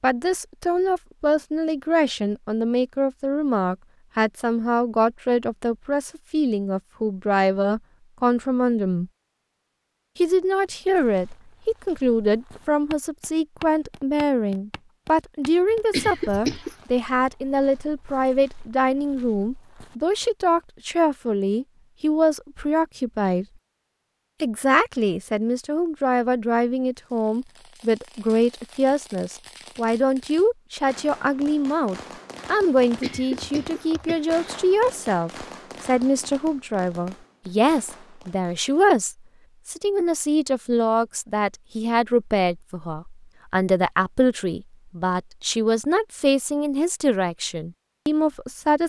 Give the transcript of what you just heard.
But this tone of personal aggression on the maker of the remark had somehow got rid of the oppressive feeling of Hoopdriver contramundum. He did not hear it, he concluded from her subsequent bearing. But during the supper they had in the little private dining room, though she talked cheerfully, he was preoccupied. "Exactly," said Mr. Hoopdriver, driving it home with great fierceness. "Why don't you shut your ugly mouth? I'm going to teach you to keep your jokes to yourself," said Mr. Hoopdriver. Yes, there she was, sitting on a seat of logs that he had repaired for her, under the apple tree, but she was not facing in his direction. A gleam of satisfaction